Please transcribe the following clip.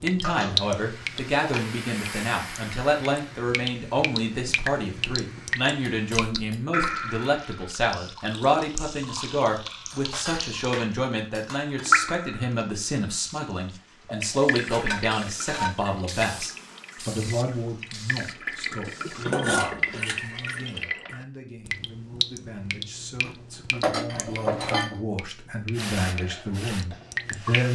In time, however, the gathering began to thin out, until at length there remained only this party of 3. Lanyard enjoying a most delectable salad, and Roddy puffing a cigar with such a show of enjoyment that Lanyard suspected him of the sin of smuggling, and slowly gulping down his second bottle of Bass. But the blood will not stop. And again remove the bandage, soaked with warm blood, and washed and rebandaged the wound.